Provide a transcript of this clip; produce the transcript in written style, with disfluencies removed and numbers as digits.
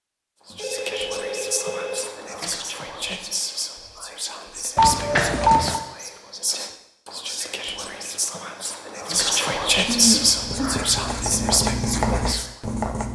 Changes.